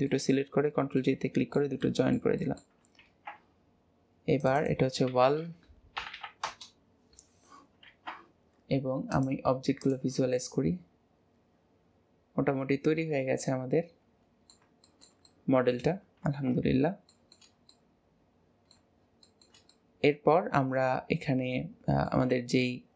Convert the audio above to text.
দুটো সিলেক্ট করে কন্ট্রোল জি তে ক্লিক করে দুটো জয়েন করে দিলাম। এবার এটা হচ্ছে ওয়াল এবং আমি অবজেক্টগুলো ভিজুয়ালাইজ করি। মোটামুটি তৈরি হয়ে গেছে আমাদের মডেলটা, আলহামদুলিল্লাহ। এরপর আমরা এখানে আমাদের যেই